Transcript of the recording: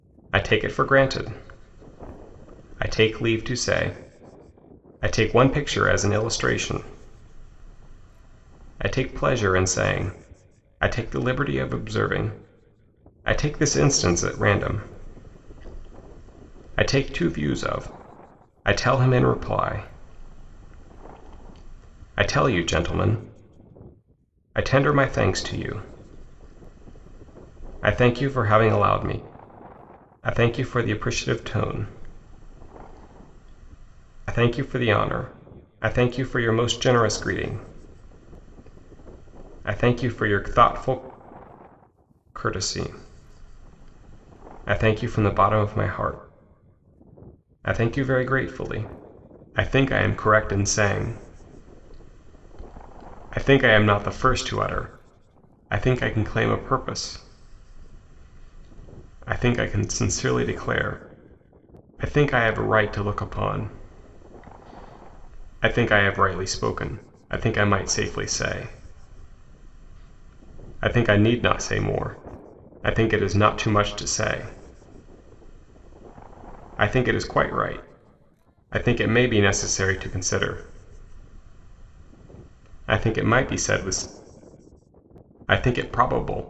I take it for granted. I take leave to say. I take one picture as an illustration. I take pleasure in saying. I take the liberty of observing. I take this instance at random. I take two views of. I tell him in reply. I tell you, gentlemen. I tender my thanks to you. I thank you for having allowed me. I thank you for the appreciative tone. I thank you for the honor. I thank you for your most generous greeting. I thank you for your thoughtful courtesy. I thank you from the bottom of my heart. I thank you very gratefully. I think I am correct in saying. I think I am not the first to utter. I think I can claim a purpose. I think I can sincerely declare. I think I have a right to look upon. I think I have rightly spoken. I think I might safely say. I think I need not say more. I think it is not too much to say. I think it is quite right. I think it may be necessary to consider. I think it might be said with. I think it probable.